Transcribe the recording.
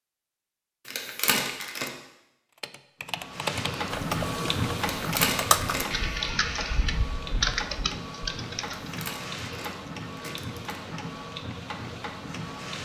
(no speech)